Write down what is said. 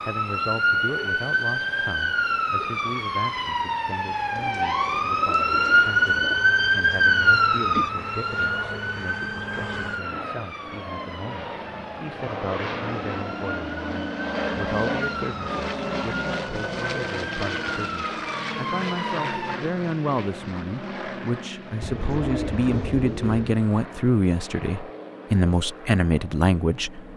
having resolved to do it without loss of time, as his leave of absence extended only to the following September, and having no feelings of diffidence to make it distressing to himself even at the moment, he set about his unavailable employment with all the observances which he supposed were regular part of the business. I find myself very unwell this morning, which I suppose is to be imputed to my getting wet through yesterday. In the most animated language,